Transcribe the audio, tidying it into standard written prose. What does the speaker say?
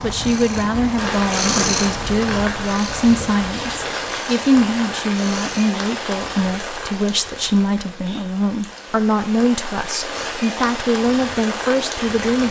but she would rather have gone over those dear-loved walks in silence, if indeed she were not ungrateful enough to wish that she might have been alone. Are not known to us. In fact, we learn of them first through the dream